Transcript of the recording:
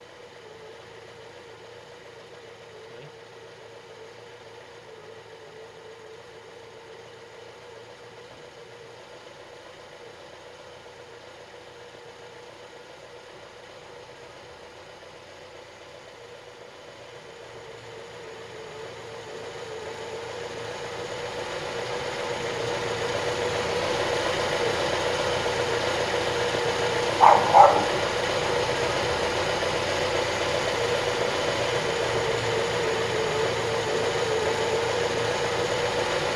Okay.